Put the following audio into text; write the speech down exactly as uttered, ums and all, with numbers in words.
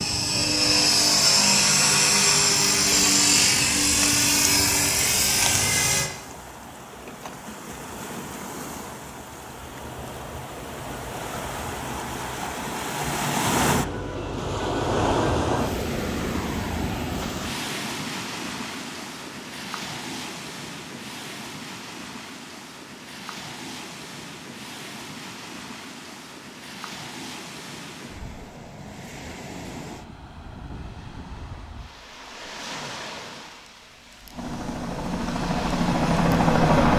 (no speech)